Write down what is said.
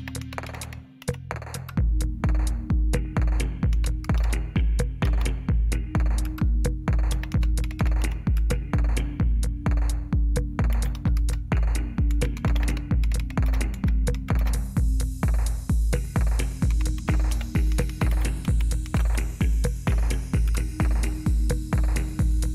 (no speech)